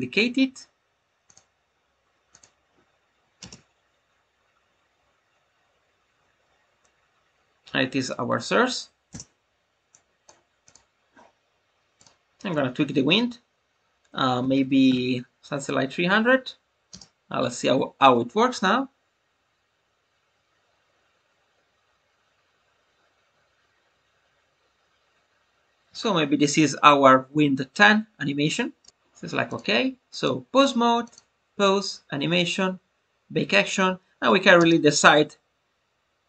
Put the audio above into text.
duplicated it is our source. I'm gonna tweak the wind, maybe something like 300. Let's see how it works now. So maybe this is our wind 10 animation. So it's like, okay, so pause mode, pause, animation, bake action, and we can really decide